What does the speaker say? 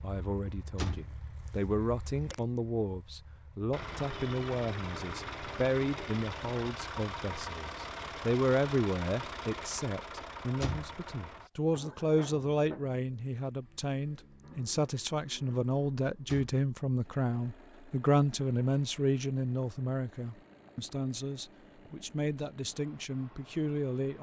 I have already told you. They were rotting on the wharves, locked up in the warehouses, buried in the holds of vessels. They were everywhere except in the hospitals. Towards the close of the late reign he had obtained, in satisfaction of an old debt due to him from the Crown, the grant of an immense region in North America, circumstances which made that distinction peculiarly